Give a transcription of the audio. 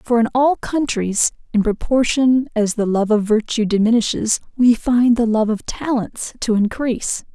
For in all countries, in proportion as the love of virtue diminishes, we find the love of talents to increase.